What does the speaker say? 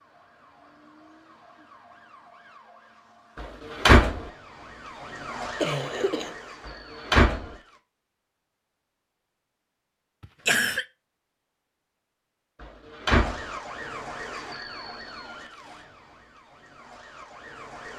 (no speech)